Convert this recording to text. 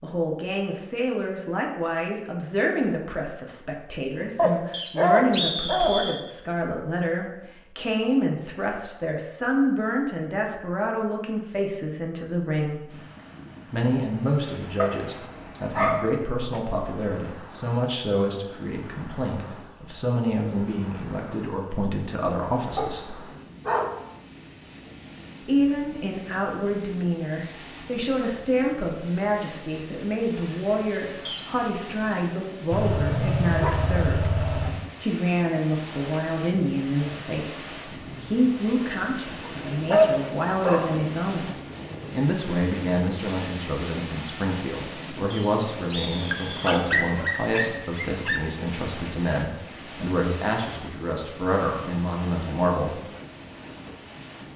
A whole gang of sailors, likewise, observing the press of spectators, and learning the purport of the scarlet letter, came and thrust their sunburnt and desperado-looking faces into the ring. Many and most of the judges have had great personal popularity, so much so as to create complaint of so many of them being elected or appointed to other offices. Even in outward demeanor, they showed a stamp of majesty that made the warrior's haughty stride look vulgar, if not absurd. She ran and looked the wild Indian in the face. He grew conscious of a nature wilder than his own. In this way began Mr. Lincoln's residence in Springfield, where he was to remain until called to one of the highest of destinies entrusted to men, and where his ashes were to rest forever in monumental marble.